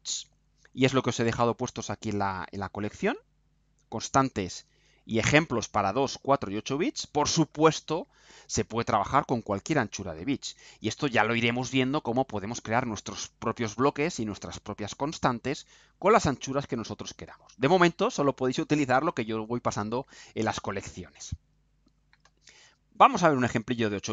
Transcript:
y es lo que os he dejado puestos aquí en la colección. Constantes y ejemplos para 2, 4 y 8 bits. Por supuesto, se puede trabajar con cualquier anchura de bits. Y esto ya lo iremos viendo cómo podemos crear nuestros propios bloques y nuestras propias constantes con las anchuras que nosotros queramos. De momento, solo podéis utilizar lo que yo voy pasando en las colecciones. Vamos a ver un ejemplillo de 8